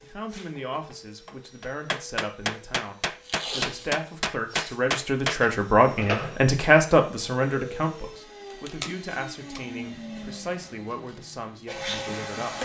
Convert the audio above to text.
They found him in the offices which the Baron had set up in the town, with a staff of clerks to register the treasure brought in, and to cast up the surrendered account books, with a view to ascertaining precisely what were the sums yet to be delivered up.